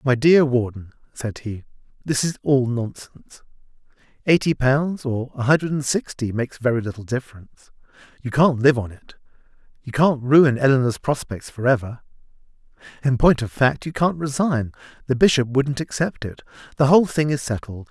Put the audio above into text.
"My dear Warden," said he, "this is all nonsense. £80 or 160 makes very little difference. You can't live on it. You can't ruin Eleanor's prospects forever. In point of fact, you can't resign. The bishop wouldn't accept it. The whole thing is settled.